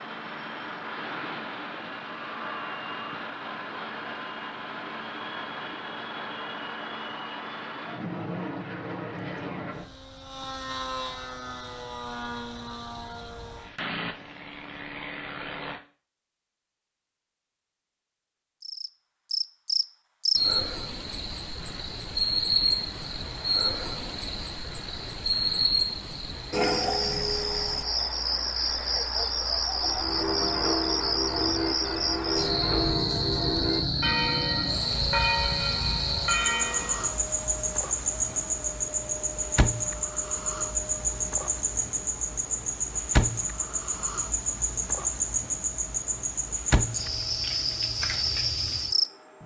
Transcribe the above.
(no speech)